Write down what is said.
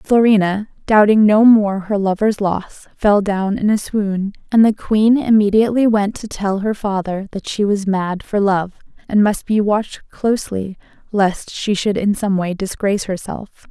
Florina, doubting no more her lover's loss, fell down in a swoon, and the queen immediately went to tell her father that she was mad for love, and must be watched closely, lest she should in some way disgrace herself.